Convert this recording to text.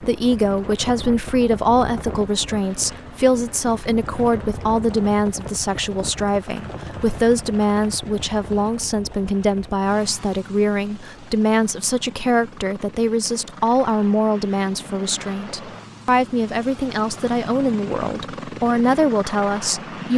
The ego, which has been freed of all ethical restraints, feels itself in accord with all the demands of the sexual striving, with those demands which have long since been condemned by our aesthetic rearing, demands of such a character that they resist all our moral demands for restraint. Deprive me of everything else that I own in the world. Or another will tell us, you